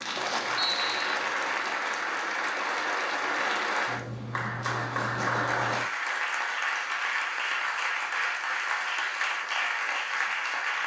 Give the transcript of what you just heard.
(no speech)